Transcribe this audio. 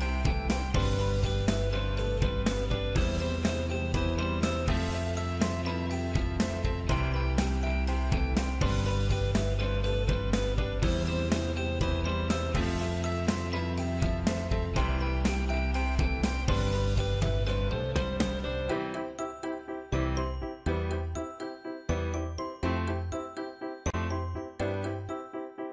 (no speech)